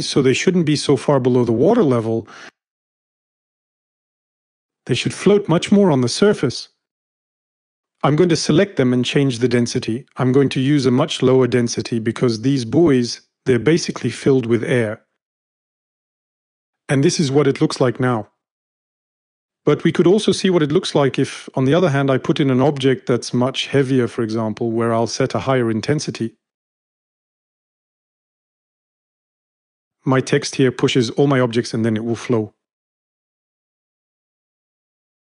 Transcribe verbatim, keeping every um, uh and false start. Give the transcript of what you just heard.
so they shouldn't be so far below the water level. They should float much more on the surface. I'm going to select them and change the density. I'm going to use a much lower density because these buoys, they're basically filled with air. And this is what it looks like now. But we could also see what it looks like if, on the other hand, I put in an object that's much heavier, for example, where I'll set a higher intensity. My text here pushes all my objects and then it will flow.